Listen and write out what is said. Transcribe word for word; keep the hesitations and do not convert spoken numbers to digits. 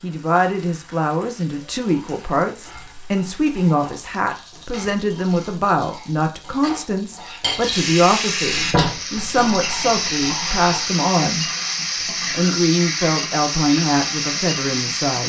He divided his flowers into two equal parts, and sweeping off his hat, presented them with a bow, not to Constance, but to the officers, who somewhat sulkily passed them on. And Green felt Alpine Hat with a feather in the side.